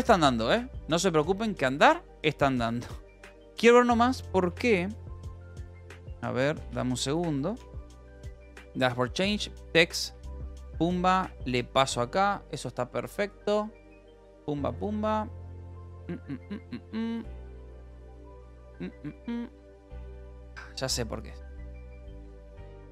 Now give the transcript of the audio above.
Están dando, ¿eh? No se preocupen que andar están dando. Quiero ver nomás por qué. A ver, dame un segundo. Dashboard change, text, pumba, le paso acá. Eso está perfecto. Pumba, pumba. Ya sé por qué.